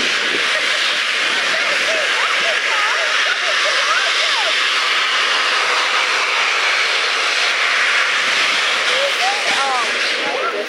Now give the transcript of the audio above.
(no speech)